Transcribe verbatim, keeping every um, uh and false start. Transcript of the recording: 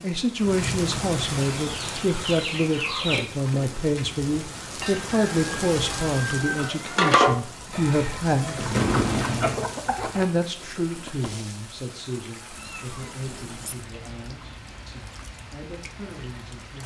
A situation as housemaid to reflect little credit on my pains for you will hardly correspond to the education you have had. And that's true too, ma'am, said Susan, with her aching to her eyes. I declare